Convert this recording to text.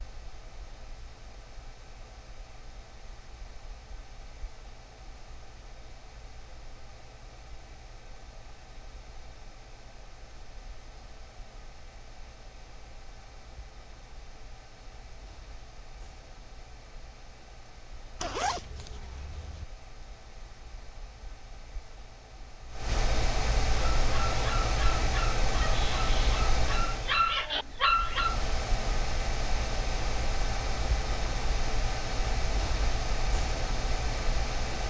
(no speech)